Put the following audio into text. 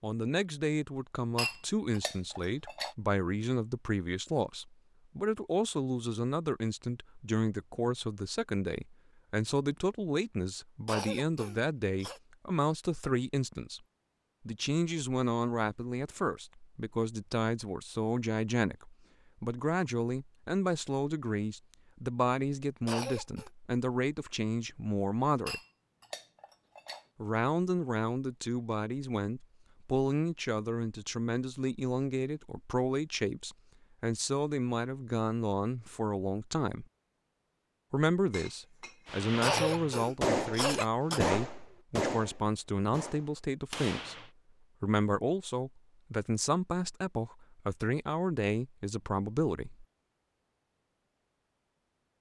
On the next day, it would come up 2 instants late by reason of the previous loss. But it also loses another instant during the course of the second day, and so the total lateness by the end of that day amounts to 3 instants. The changes went on rapidly at first, because the tides were so gigantic, but gradually, and by slow degrees, the bodies get more distant, and the rate of change more moderate. Round and round the 2 bodies went, pulling each other into tremendously elongated or prolate shapes, and so they might have gone on for a long time. Remember this, as a natural result of a 3-hour day, which corresponds to an unstable state of things. Remember also that in some past epoch, a 3-hour day is a probability.